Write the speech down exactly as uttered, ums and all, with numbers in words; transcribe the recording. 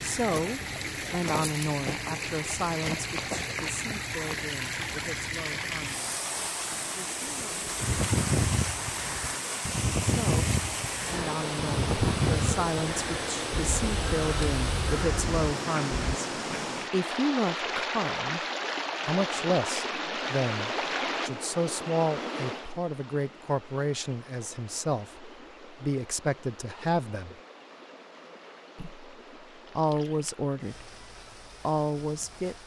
So, went on Honora after a silence which the sea filled in with its low hum. So, went on Honora after a silence which the sea filled in with its low harmonies. If you love calm, how much less, then, should so small a part of a great corporation as himself be expected to have them? All was ordered. All was fit